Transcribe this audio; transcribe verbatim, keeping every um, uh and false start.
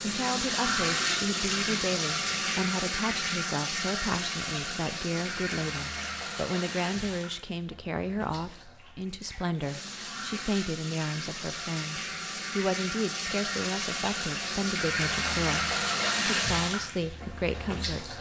The talented actress she had believed daily, and had attached herself so passionately to that dear, good lady, that when the grand barouche came to carry her off into splendour, she fainted in the arms of her friend, who was indeed scarcely less affected than the good-natured girl, who had fallen asleep with great comfort